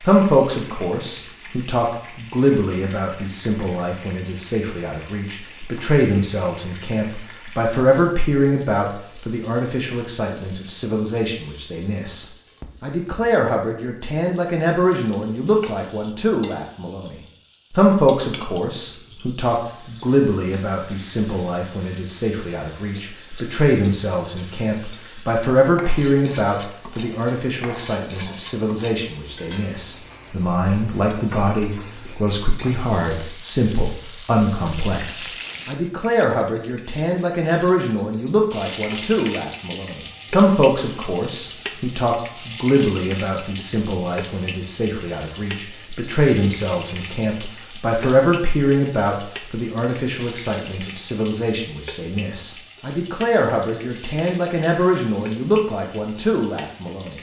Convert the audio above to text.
Some folks, of course, who talk glibly about the simple life when it is safely out of reach, betray themselves in camp by forever peering about for the artificial excitements of civilization which they miss. "I declare, Hubbard, you're tanned like an aboriginal, and you look like one, too," laughed Maloney. Some folks, of course, who talk glibly about the simple life when it is safely out of reach, betray themselves in camp by forever peering about for the artificial excitements of civilization which they miss. The mind, like the body, grows quickly hard, simple, uncomplex. "I declare, Hubbard, you're tanned like an aboriginal, and you look like one, too," laughed Maloney. Some folks, of course, who talk glibly about the simple life when it is safely out of reach, betray themselves in camp by forever peering about for the artificial excitements of civilization which they miss. "I declare, Hubbard, you're tanned like an aboriginal, and you look like one, too," laughed Maloney.